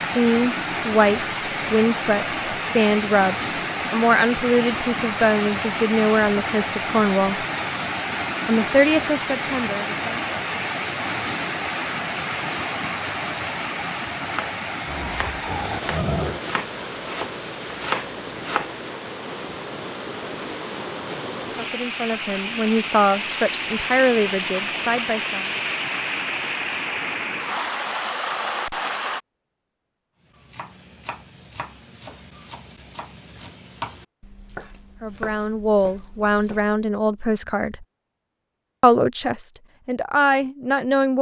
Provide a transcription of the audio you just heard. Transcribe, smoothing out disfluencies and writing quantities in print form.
Clean, white, windswept, sand-rubbed, a more unpolluted piece of bone existed nowhere on the coast of Cornwall. On the 30th of September, in front of him when he saw, stretched entirely rigid, side by side, her brown wool wound round an old postcard. Hollow chest, and I, not knowing what